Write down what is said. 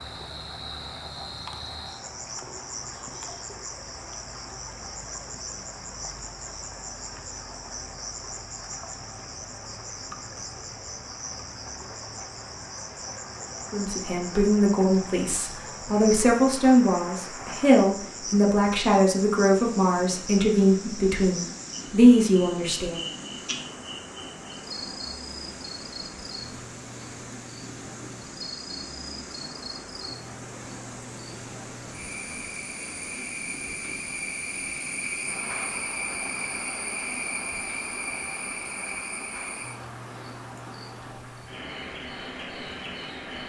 Once again, bringing the golden fleece, although several stone walls, a hill, and the black shadows of the Grove of Mars intervene between. These you understand.